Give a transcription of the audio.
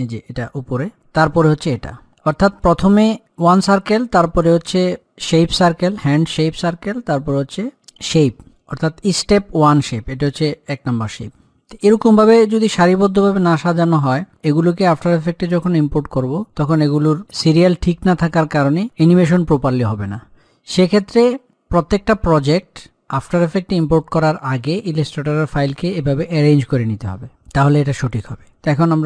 এই যে এটা উপরে, তারপরে হচ্ছে এটা, অর্থাৎ প্রথমে 1 সার্কেল, তারপরে হচ্ছে shape circle, hand shape circle, তারপর হচ্ছে শেপ, অর্থাৎ স্টেপ 1 শেপ, এটা হচ্ছে 1 নম্বর শেপ। এরকম ভাবে যদি সারিবদ্ধভাবে না সাজানো হয়, এগুলোকে আফটার এফেক্টে যখন ইম্পোর্ট করব তখন এগুলোর সিরিয়াল ঠিক না থাকার কারণে অ্যানিমেশন প্রপারলি হবে না। সেক্ষেত্রে প্রত্যেকটা প্রজেক্ট আফটার এফেক্টে ইম্পোর্ট করার আগে ইলাস্ট্রেটরের ফাইলকে এভাবে অ্যারেঞ্জ করে নিতে হবে, তাহলে এটা সঠিক হবে। তো এখন আমরা